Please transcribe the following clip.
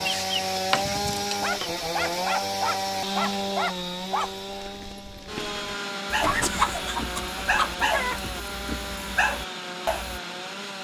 (no speech)